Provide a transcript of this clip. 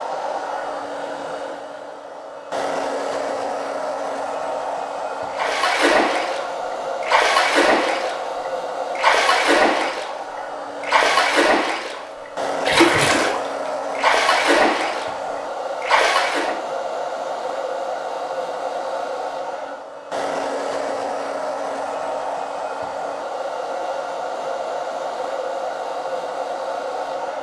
(no speech)